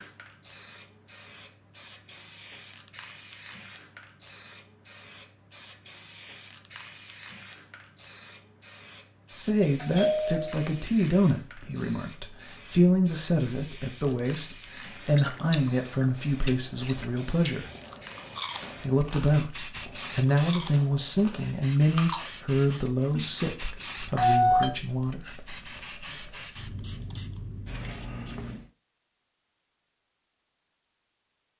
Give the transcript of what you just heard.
"Say, that fits like a T, don't it?" he remarked, feeling the set of it at the waist and eyeing it from a few paces with real pleasure. He looked about, and now the thing was sinking, and Minnie heard the low sip of the encroaching water.